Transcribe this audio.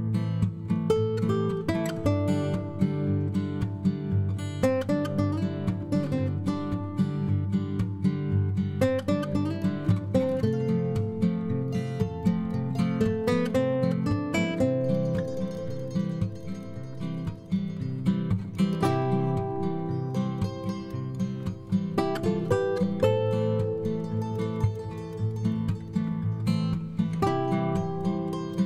(no speech)